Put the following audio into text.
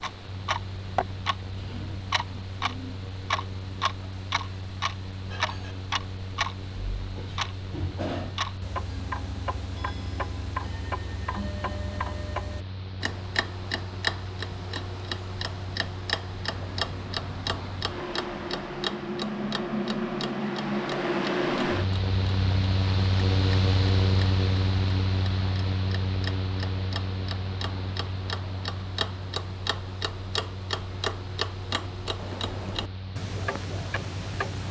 (no speech)